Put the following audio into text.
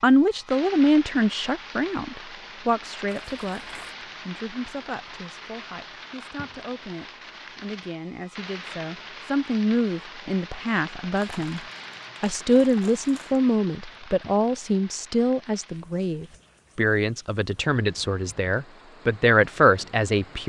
on which the little man turned sharp round, walked straight up to Gluck, and drew himself up to his full height. He stopped to open it, and again, as he did so, something moved in the path above him. I stood and listened for a moment, but all seemed still as the grave. Experience of a determinate sort is there, but there at first as a pure